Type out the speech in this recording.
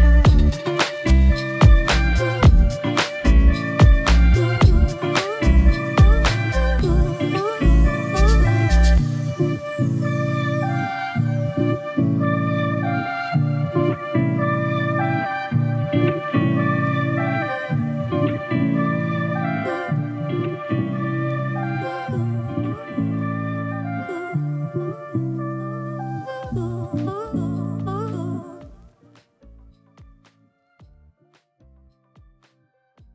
(no speech)